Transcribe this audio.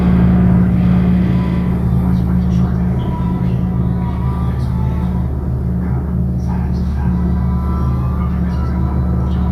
(no speech)